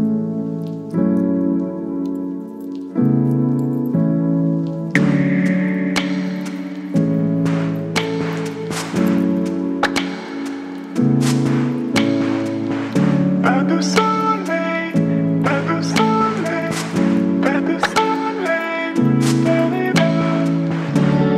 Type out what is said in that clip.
(no speech)